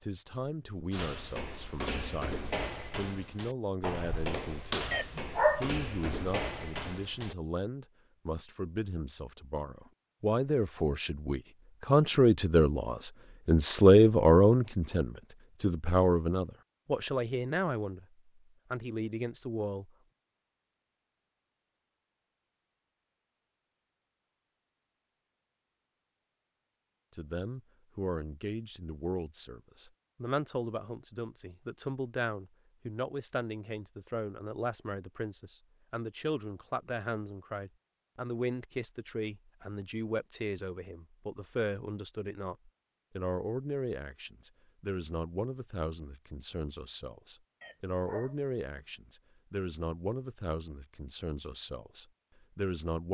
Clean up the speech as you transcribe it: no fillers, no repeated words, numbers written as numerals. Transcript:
'Tis time to wean ourselves from society, when we can no longer add anything to it. He who is not in a condition to lend must forbid himself to borrow. Why therefore should we, contrary to their laws, enslave our own contentment to the power of another? What shall I hear now, I wonder? And he leaned against a wall, to them who are engaged in the world's service. The man told about Humpty Dumpty, that tumbled down, who notwithstanding came to the throne, and at last married the princess. And the children clapped their hands and cried, and the wind kissed the tree, and the dew wept tears over him, but the fir understood it not. In our ordinary actions, there is not one of 1,000 that concerns ourselves. In our ordinary actions, there is not one of 1,000 that concerns ourselves. There is not one